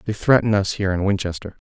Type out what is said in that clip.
They threaten us here in Winchester.